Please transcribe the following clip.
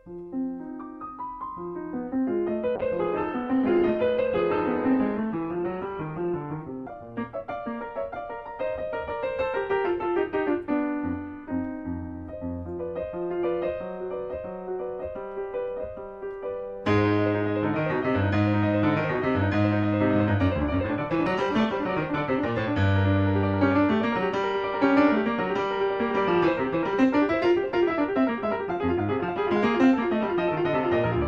(no speech)